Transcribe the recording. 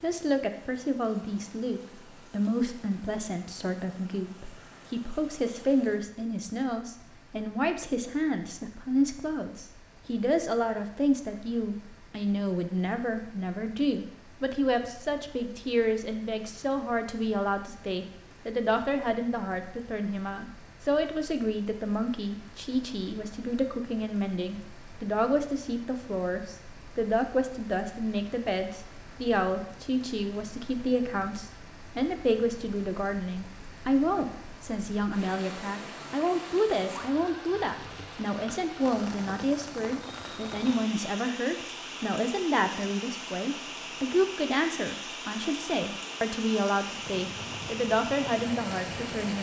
Just look at Percival Beast Loop, a most unpleasant sort of goop. He pokes his fingers in his nose and wipes his hands upon his clothes. He does a lot of things that you, I know, would never, never do. But he wept such big tears and begged so hard to be allowed to stay that the doctor hadn't the heart to turn him out. So it was agreed that the monkey, Chi-Chi, was to do the cooking and mending, the dog was to sweep the floors, the duck was to dust and make the beds, the owl, Choo-Choo, was to keep the accounts, and the pig was to do the gardening. "I won't," says young Amelia Pratt. "I won't do this, I won't do that." Now isn't won't the naughtiest word that anyone has ever heard? Now isn't that the rudest way? A goop could answer, I should say, or to be allowed to stay, that the doctor hadn't the heart to turn him